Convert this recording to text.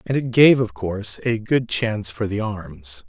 and it gave, of course, a good chance for the arms.